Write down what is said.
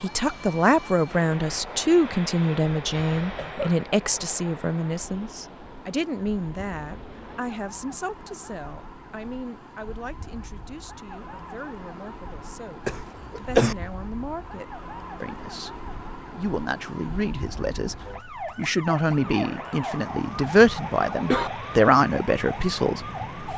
"He tucked the lap robe round us, too," continued Emma Jane, in an ecstasy of reminiscence. "I didn't mean that. I have some soap to sell. I would like to introduce to you a very remarkable soap that's now on the market." Prince, you will naturally read his letters. You should not only be infinitely diverted by them, there are no better epistles.